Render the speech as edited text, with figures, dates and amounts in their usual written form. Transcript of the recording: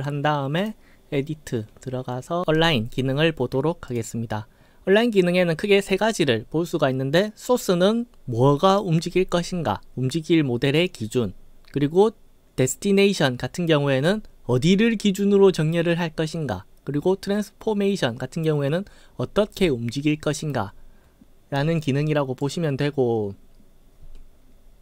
한 다음에 에디트 들어가서 얼라인 기능을 보도록 하겠습니다. 얼라인 기능에는 크게 3가지를 볼 수가 있는데, 소스는 뭐가 움직일 것인가, 움직일 모델의 기준, 그리고 데스티네이션 같은 경우에는 어디를 기준으로 정렬을 할 것인가, 그리고 트랜스포메이션 같은 경우에는 어떻게 움직일 것인가 라는 기능이라고 보시면 되고,